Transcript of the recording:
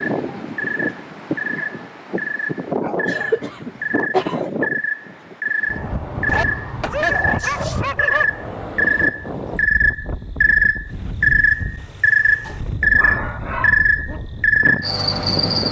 (no speech)